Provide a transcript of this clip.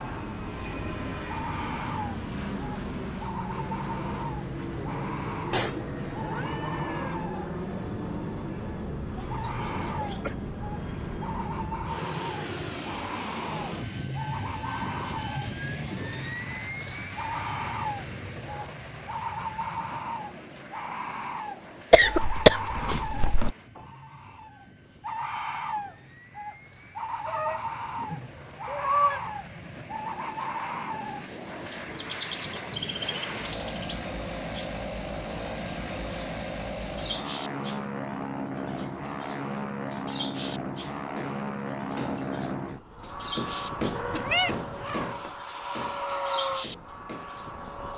(no speech)